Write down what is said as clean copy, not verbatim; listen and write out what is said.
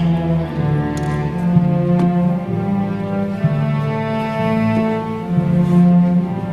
(no speech)